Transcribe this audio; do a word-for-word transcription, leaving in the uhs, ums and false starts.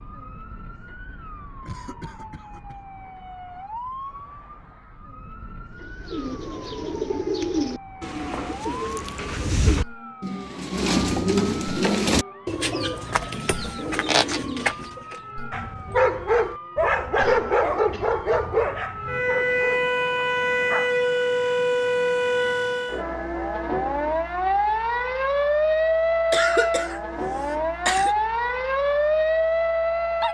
(no speech)